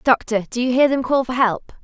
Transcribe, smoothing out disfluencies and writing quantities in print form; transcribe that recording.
Doctor, do you hear them call for help?